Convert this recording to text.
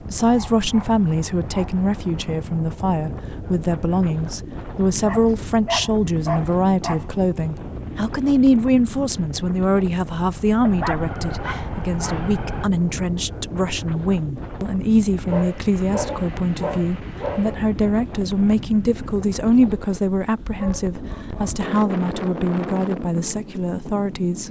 Besides Russian families who had taken refuge here from the fire with their belongings, there were several French soldiers in a variety of clothing. How can they need reinforcements when they already have half the army directed against a weak, unentrenched Russian wing? And easy from the ecclesiastical point of view, and that her directors were making difficulties only because they were apprehensive as to how the matter would be regarded by the secular authorities.